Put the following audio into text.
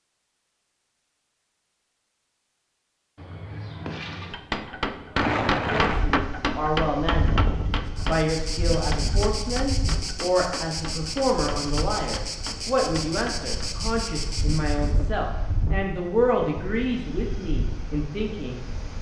are well managed by your skill as a sportsman or as a performer on the lyre? What would you answer? Conscious in my own self, and the world agrees with me in thinking